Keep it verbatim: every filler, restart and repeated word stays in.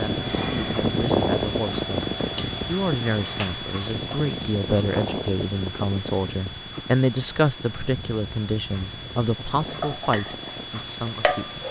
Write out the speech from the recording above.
that dispute had arisen at the horse guards. The ordinary sapper is a great deal better educated than the common soldier, and they discussed the particular conditions of the possible fight with some acuteness.